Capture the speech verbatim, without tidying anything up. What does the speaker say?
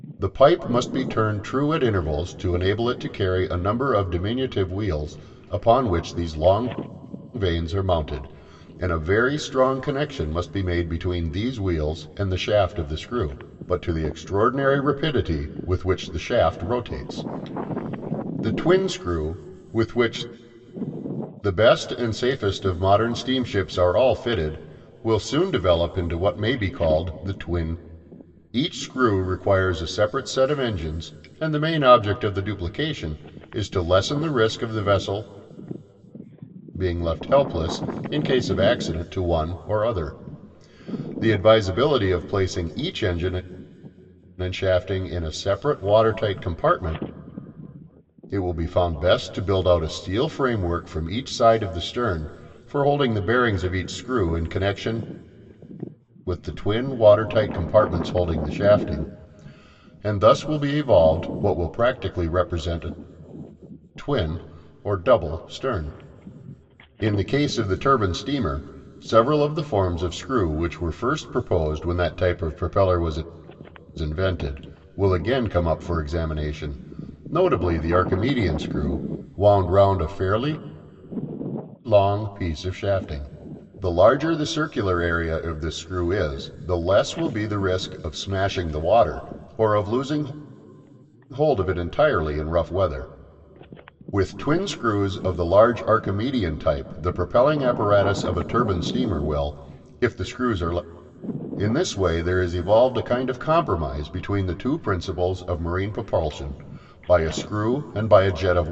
The pipe must be turned true at intervals to enable it to carry a number of diminutive wheels upon which these long vanes are mounted, and a very strong connection must be made between these wheels and the shaft of the screw, but to the extraordinary rapidity with which the shaft rotates. The twin screw, with which the best and safest of modern steamships are all fitted, will soon develop into what may be called the twin. Each screw requires a separate set of engines, and the main object of the duplication is to lessen the risk of the vessel being left helpless in case of accident to one or other. The advisability of placing each engine and shafting in a separate watertight compartment, it will be found best to build out a steel framework from each side of the stern for holding the bearings of each screw in connection with the twin watertight compartments holding the shafting, and thus will be evolved what will practically represent a twin or double stern. In the case of the turbine steamer, several of the forms of screw which were first proposed when that type of propeller was invented will again come up for examination, notably the Archimedean screw, wound round a fairly long piece of shafting. The larger the circular area of this screw is, the less will be the risk of smashing the water, or of losing hold of it entirely in rough weather. With twin screws of the large Archimedean type, the propelling apparatus of a turbine steamer will, if the screws are in this way, there is evolved a kind of compromise between the two principles of marine propulsion, by a screw and by a jet of